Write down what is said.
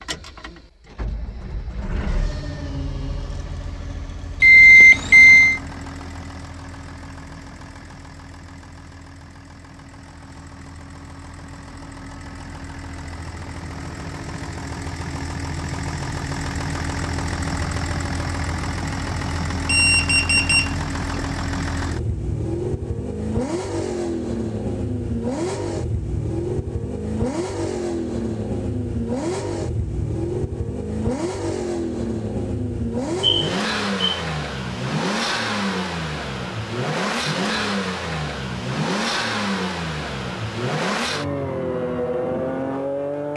(no speech)